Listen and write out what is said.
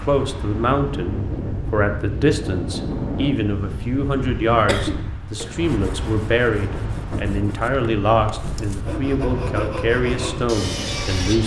close to the mountain, for at the distance, even of a few hundred yards, the streamlets were buried and entirely lost in the friable calcareous stone and loose